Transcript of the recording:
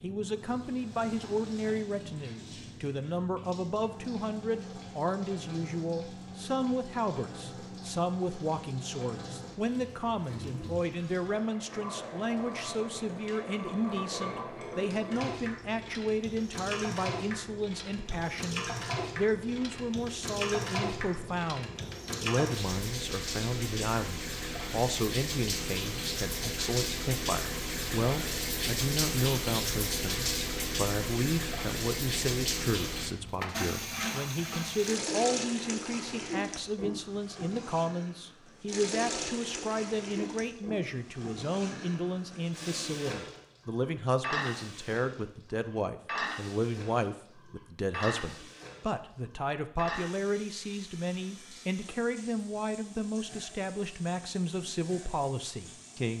He was accompanied by his ordinary retinue, to the number of above 200, armed as usual, some with halberds, some with walking swords, when the commons employed in their remonstrance language so severe and indecent, they had not been actuated entirely by insolence and passion. Their views were more solid and profound. Lead mines are found in the island. Also, Indian caves had excellent campfire. Well, I do not know about those things, but I believe that what you say is true, said Spotted Deer. When he considered all these increasing acts of insolence in the commons, he was apt to ascribe them in a great measure to his own indolence and facility. The living husband is interred with the dead wife, and the living wife with the dead husband. But the tide of popularity seized many, and carried them wide of the most established maxims of civil policy. King